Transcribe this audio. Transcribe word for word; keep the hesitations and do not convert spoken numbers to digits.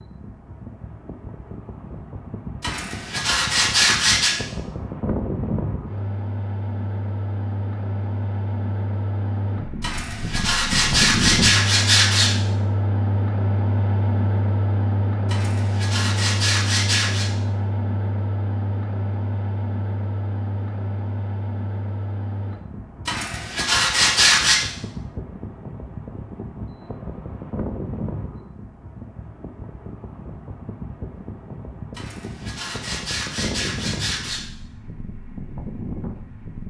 (no speech)